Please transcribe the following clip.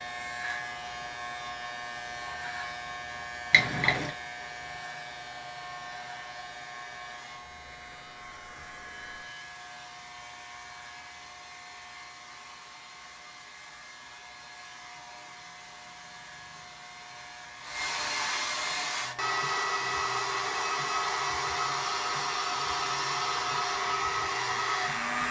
(no speech)